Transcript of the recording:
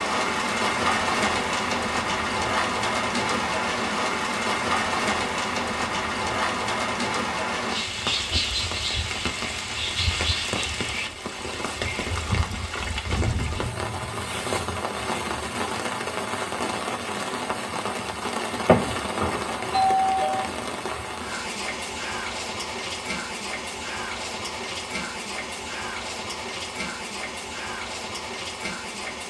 (no speech)